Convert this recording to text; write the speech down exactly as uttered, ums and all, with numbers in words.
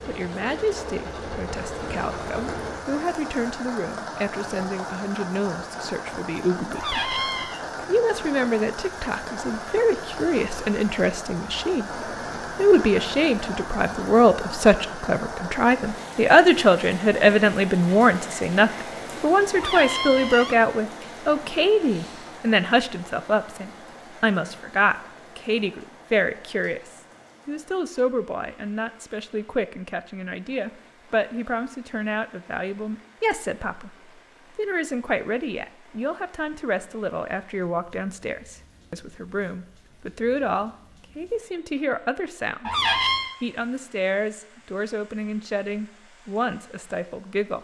But your majesty, protested Calico, who had returned to the room after sending a hundred gnomes to search for the Oogaboo. You must remember that Tik-Tok is a very curious and interesting machine. It would be a shame to deprive the world of such a clever contrivance. The other children had evidently been warned to say nothing, for once or twice Billy broke out with, "Oh, Katie," and then hushed himself up, saying, "I most forgot." Katie grew very curious. He was still a sober boy, and not especially quick in catching an idea, but he promised to turn out a valuable... "Yes," said Papa. "Dinner isn't quite ready yet. You'll have time to rest a little after your walk downstairs," with her broom. But through it all, Katie seemed to hear other sounds. Feet on the stairs, doors opening and shutting, once a stifled giggle.